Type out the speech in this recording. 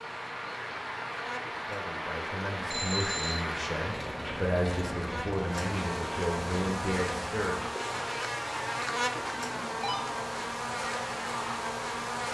Tremendous commotion in the shed, but as this was before the 90s, it filled no one dared to stir.